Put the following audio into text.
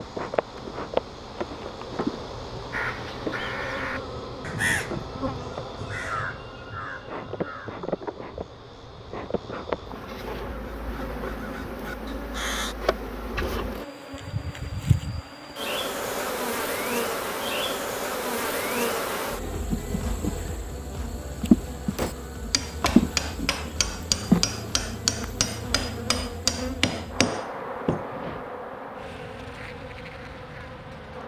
(no speech)